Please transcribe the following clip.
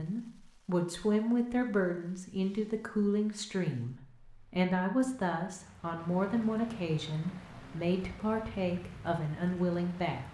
would swim with their burdens into the cooling stream, and I was thus, on more than one occasion, made to partake of an unwilling bath.